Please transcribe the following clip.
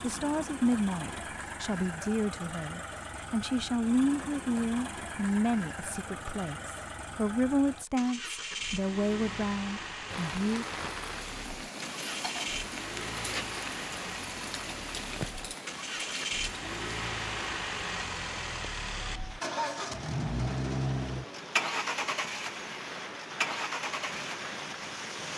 The stars of midnight shall be dear to her, and she shall lean her ear in many a secret place. Her rivulets dance their wayward round, and youth